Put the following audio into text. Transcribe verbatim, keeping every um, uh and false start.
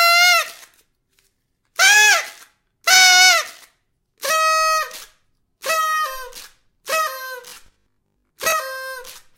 (no speech)